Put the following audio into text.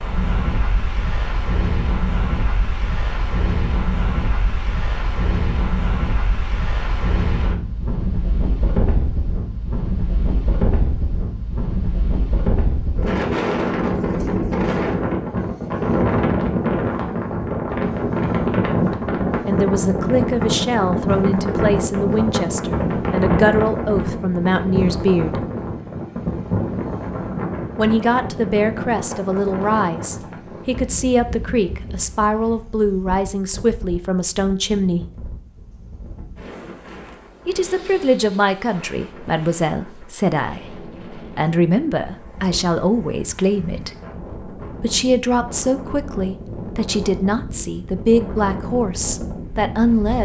There was the click of a shell thrown into place in the Winchester, and a guttural oath from the mountaineer's beard. When he got to the bare crest of a little rise, he could see up the creek a spiral of blue rising swiftly from a stone chimney. "It is the privilege of my country, mademoiselle," said I. "And remember, I shall always claim it." But she had dropped so quickly that she did not see the big black horse that, unled